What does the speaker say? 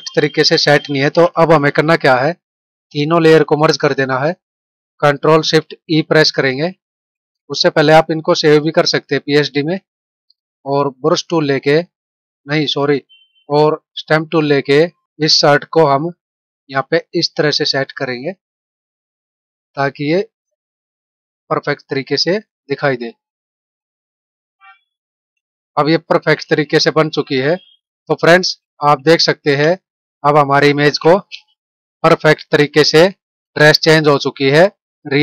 तरीके से सेट नहीं है। तो अब हमें करना क्या है, तीनों लेयर को मर्ज कर देना है। कंट्रोल शिफ्ट ई प्रेस करेंगे। उससे पहले आप इनको सेव भी कर सकते हैं PSD में, और ब्रश टूल लेके और स्टैम्प टूल लेके इस शर्ट को हम यहाँ पे इस तरह से सेट करेंगे ताकि ये परफेक्ट तरीके से दिखाई दे। अब ये परफेक्ट तरीके से बन चुकी है। तो फ्रेंड्स आप देख सकते हैं अब हमारी इमेज को परफेक्ट तरीके से ड्रेस चेंज हो चुकी है।